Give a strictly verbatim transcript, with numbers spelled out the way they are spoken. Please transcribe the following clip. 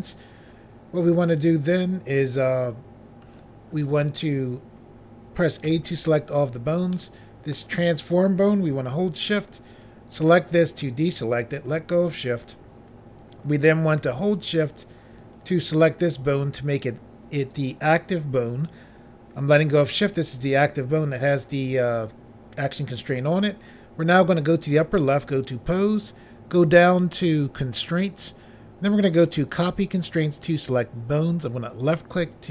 What we want to do then is uh, we want to press A to select all of the bones. This transform bone, we want to hold shift, select this to deselect it, let go of shift. We then want to hold shift to select this bone to make it, it the active bone. I'm letting go of shift. This is the active bone that has the uh, action constraint on it. We're now going to go to the upper left, go to pose, go down to constraints. Then we're going to go to copy constraints to select bones. I'm going to left click to